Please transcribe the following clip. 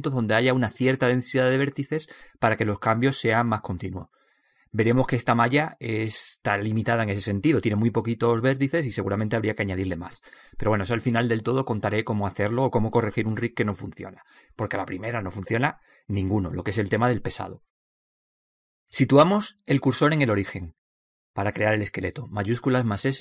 donde haya una cierta densidad de vértices para que los cambios sean más continuos. Veremos que esta malla está limitada en ese sentido, tiene muy poquitos vértices y seguramente habría que añadirle más. Pero bueno, eso al final del todo contaré cómo hacerlo o cómo corregir un rig que no funciona, porque a la primera no funciona ninguno, lo que es el tema del pesado. Situamos el cursor en el origen para crear el esqueleto, mayúsculas más S